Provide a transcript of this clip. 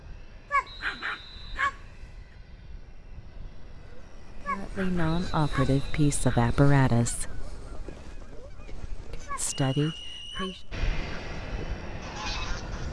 Apparently non-operative piece of apparatus. Study, patient.